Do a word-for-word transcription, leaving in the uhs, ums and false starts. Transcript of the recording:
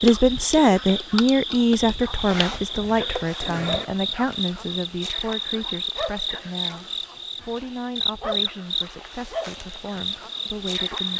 It has been said that mere ease after torment is delight for a time, and the countenances of these poor creatures expressed it now. Forty nine operations were successfully performed, but waited in